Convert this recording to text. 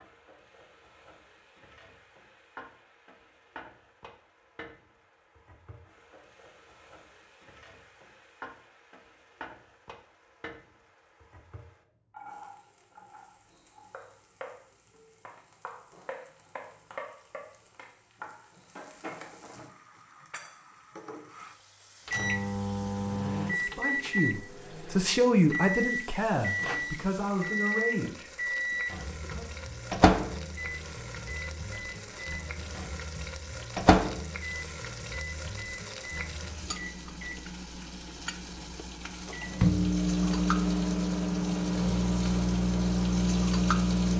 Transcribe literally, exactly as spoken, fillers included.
Fight you to show you I didn't care because I was in a rage.